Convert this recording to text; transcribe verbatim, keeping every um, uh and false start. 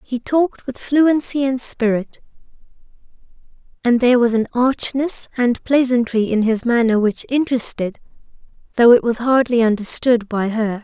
He talked with fluency and spirit, and there was an archness and pleasantry in his manner which interested, though it was hardly understood by her.